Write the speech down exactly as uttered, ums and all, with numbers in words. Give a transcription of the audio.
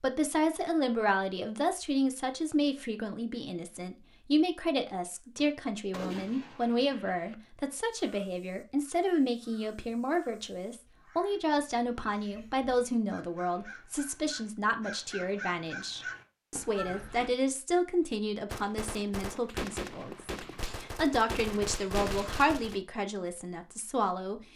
But besides the illiberality of thus treating such as may frequently be innocent, you may credit us, dear countrywoman, when we aver that such a behavior, instead of making you appear more virtuous, only draws down upon you, by those who know the world, suspicions not much to your advantage. Persuadeth that it is still continued upon the same mental principles, a doctrine which the world will hardly be credulous enough to swallow,